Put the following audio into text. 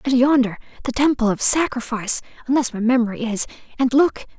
And yonder, the temple of sacrifice, unless my memory is. And look,